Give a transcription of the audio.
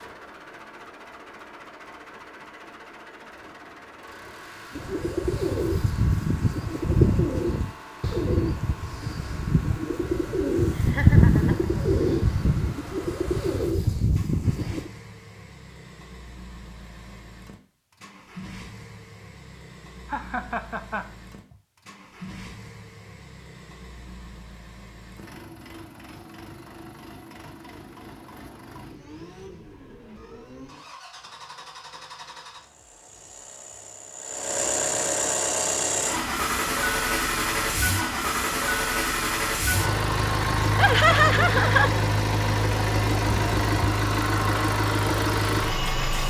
(no speech)